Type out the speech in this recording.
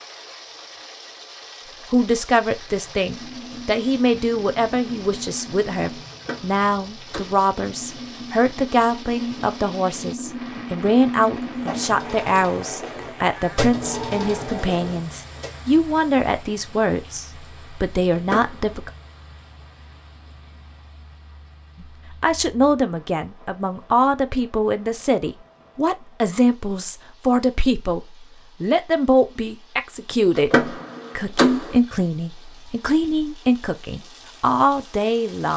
who discovered this thing, that he may do whatever he wishes with her. Now the robbers heard the galloping of the horses, and ran out and shot their arrows at the prince and his companions. You wonder at these words, but they are not difficult. I should know them again among all the people in the city. What examples for the people! Let them both be executed. Cooking and cleaning, and cleaning and cooking, all day long.